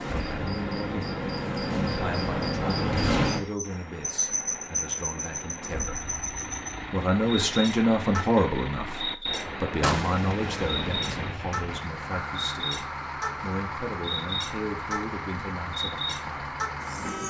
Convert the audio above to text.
Firefire traveled over an abyss and was drawn back in terror. What I know is strange enough and horrible enough, but beyond my knowledge there are depths and horrors more frightful still, more incredible than untold hold of winter nights of fire.